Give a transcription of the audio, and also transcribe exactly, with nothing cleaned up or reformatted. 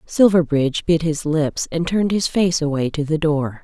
Silverbridge bit his lips and turned his face away to the door.